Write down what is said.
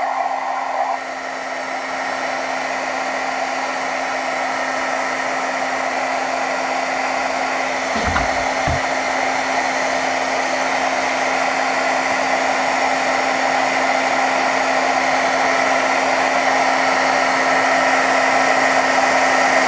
(no speech)